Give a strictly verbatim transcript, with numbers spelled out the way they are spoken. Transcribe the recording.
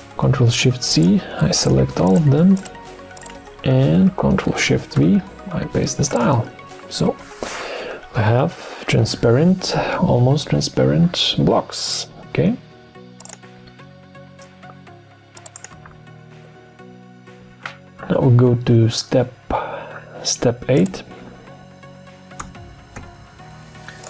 Control Shift C, I select all of them, and Control Shift V, I paste the style. So I have transparent, almost transparent blocks. Okay. Now we'll go to step step eight.